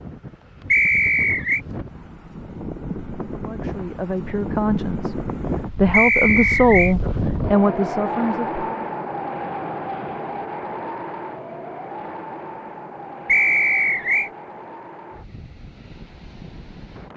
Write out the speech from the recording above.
the luxury of a pure conscience, the health of the soul, and what the sufferings of